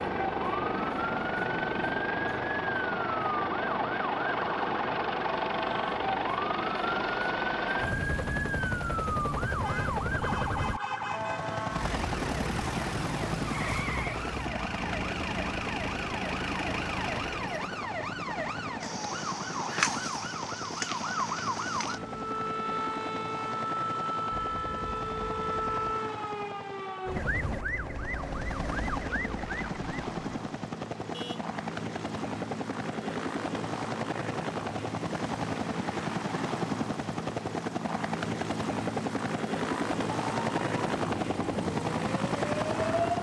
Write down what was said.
(no speech)